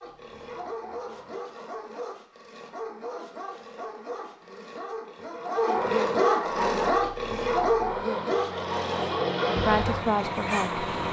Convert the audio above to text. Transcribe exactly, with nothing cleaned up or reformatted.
Try to scratch the head.